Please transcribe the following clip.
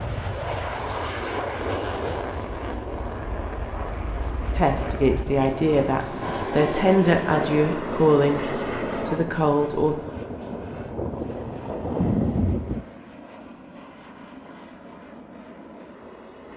test against the idea that their tender adieu calling to the cold